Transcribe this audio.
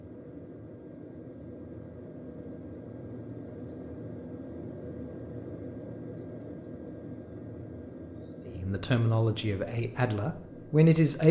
In the terminology of A. Adler, when it is